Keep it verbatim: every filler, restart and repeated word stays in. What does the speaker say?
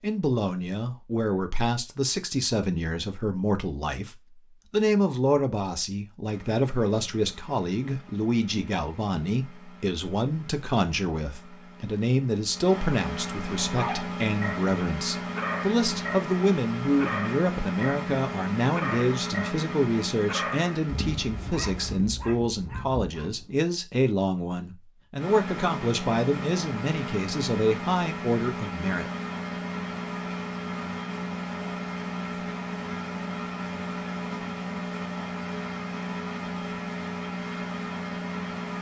In Bologna, where were passed the sixty-seven years of her mortal life, the name of Laura Bassi, like that of her illustrious colleague, Luigi Galvani, is one to conjure with, and a name that is still pronounced with respect and reverence. The list of the women who in Europe and America are now engaged in physical research and in teaching physics in schools and colleges is a long one, and the work accomplished by them is in many cases of a high order of merit.